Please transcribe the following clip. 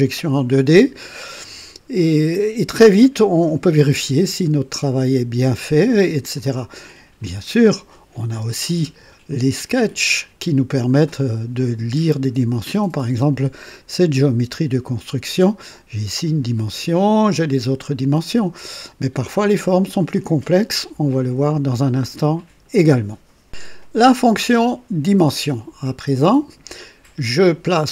projection en 2D. Et très vite, on peut vérifier si notre travail est bien fait, etc. Bien sûr, on a aussi les sketchs qui nous permettent de lire des dimensions. Par exemple, cette géométrie de construction, j'ai ici une dimension, j'ai les autres dimensions. Mais parfois, les formes sont plus complexes. On va le voir dans un instant également. La fonction dimension. À présent, je place